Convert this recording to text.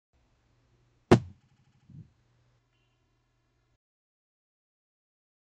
(no speech)